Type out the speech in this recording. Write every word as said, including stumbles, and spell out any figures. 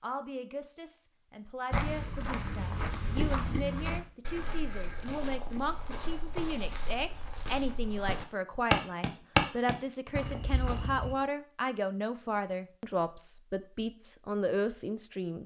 I'll be Augustus, and Pelagia Augusta. You and Smid here, the two Caesars, and we'll make the monk the chief of the eunuchs, eh? Anything you like for a quiet life. But up this accursed kennel of hot water, I go no farther. Drops, but beat on the earth in streams.